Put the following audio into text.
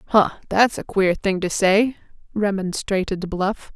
Huh, that's a queer thing to say, remonstrated Bluff.